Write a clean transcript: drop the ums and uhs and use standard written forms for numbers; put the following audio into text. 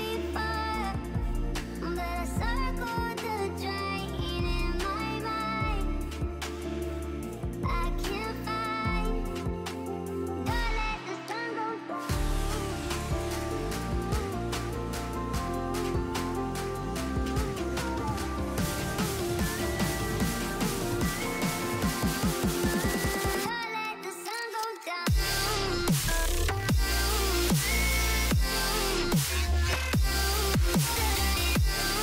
(no speech)